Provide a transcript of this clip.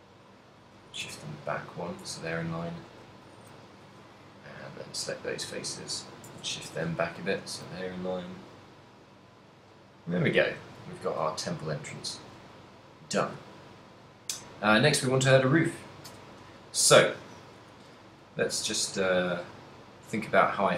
Shift them back one so they're in line, and then select those faces and shift them back a bit so they're in line. And there we go, we've got our temple entrance done. Next we want to add a roof. So let's just think about how I